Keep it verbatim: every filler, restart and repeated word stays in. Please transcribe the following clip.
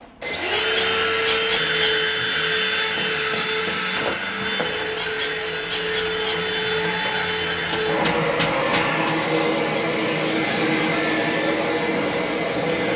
(no speech)